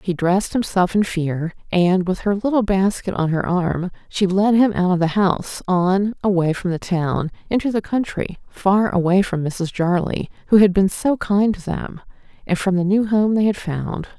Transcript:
He dressed himself in fear, and with her little basket on her arm, she led him out of the house, away from the town, into the country, far away from Mrs. Jarley, who had been so kind to them, and from the new home they had found.